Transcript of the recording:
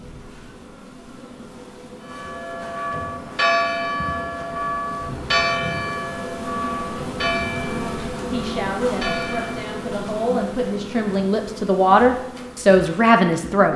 He shouted and thrust down to the hole and put his trembling lips to the water, so's ravenous throat.